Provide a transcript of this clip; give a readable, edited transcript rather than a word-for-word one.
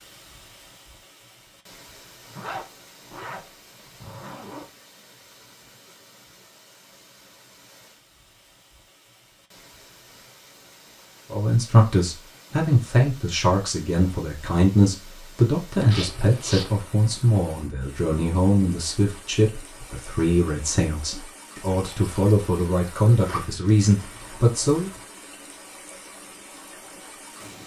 Our instructors, having thanked the sharks again for their kindness, the doctor and his pet set off once more on their journey home in the swift ship with 3 red sails. He ought to follow for the right conduct of his reason, but so